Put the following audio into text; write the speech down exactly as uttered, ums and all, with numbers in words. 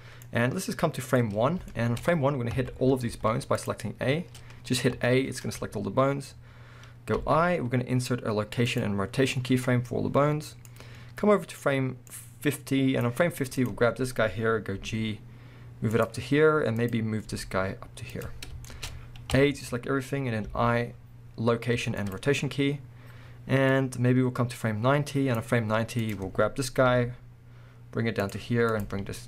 And let's just come to frame one, and on frame one, we're gonna hit all of these bones by selecting A. Just hit A, it's gonna select all the bones. Go I, we're gonna insert a location and rotation keyframe for all the bones. Come over to frame fifty, and on frame fifty, we'll grab this guy here, go G, move it up to here, and maybe move this guy up to here. A to select everything, and then I, location and rotation key. And maybe we'll come to frame ninety, and on frame ninety, we'll grab this guy, bring it down to here, and bring this